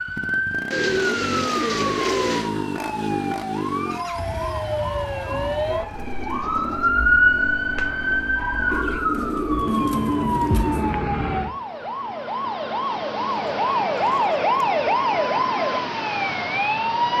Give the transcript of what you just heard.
(no speech)